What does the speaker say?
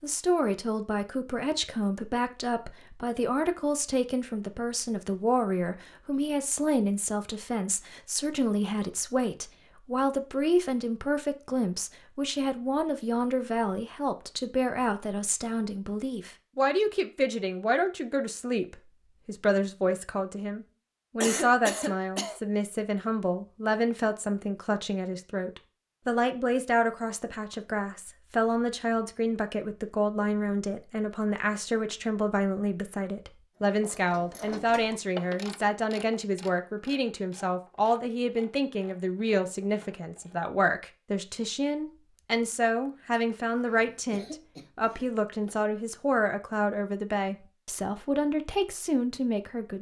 The story told by Cooper Edgecombe, backed up by the articles taken from the person of the warrior whom he had slain in self-defense, certainly had its weight, while the brief and imperfect glimpse which he had won of yonder valley helped to bear out that astounding belief. "Why do you keep fidgeting? Why don't you go to sleep?" his brother's voice called to him. When he saw that smile, submissive and humble, Levin felt something clutching at his throat. The light blazed out across the patch of grass, fell on the child's green bucket with the gold line round it, and upon the aster which trembled violently beside it. Levin scowled, and without answering her, he sat down again to his work, repeating to himself all that he had been thinking of the real significance of that work. There's Titian? And so, having found the right tint, up he looked and saw to his horror a cloud over the bay. Self would undertake soon to make her good